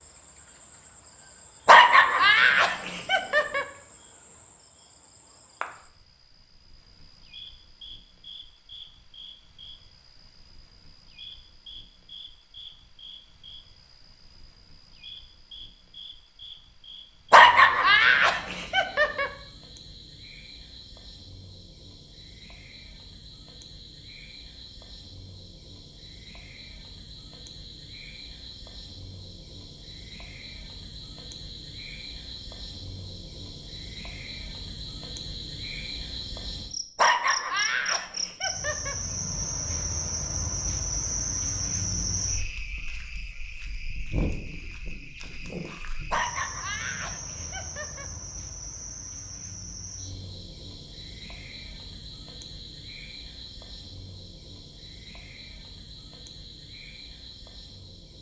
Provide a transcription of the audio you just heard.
(no speech)